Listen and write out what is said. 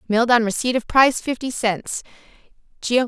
Mailed on receipt of price 50 cents.